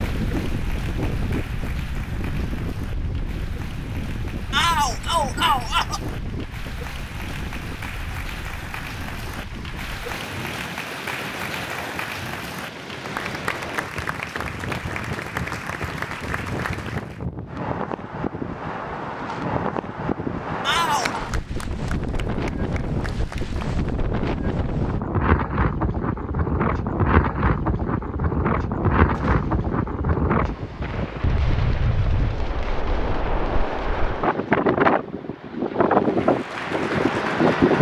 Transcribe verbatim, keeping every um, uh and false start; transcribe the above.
Ow! Ow! Ow! Ow!